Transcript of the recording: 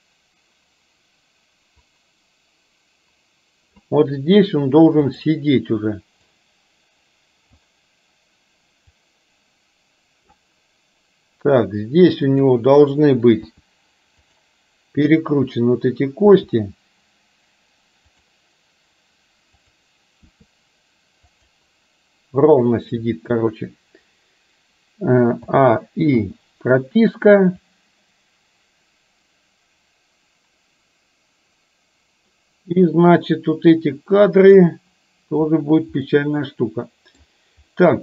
Вот здесь он должен сидеть уже. Так, здесь у него должны быть перекручены вот эти кости. Ровно сидит, короче. И прописка. И значит, вот эти кадры тоже будет печальная штука. Так.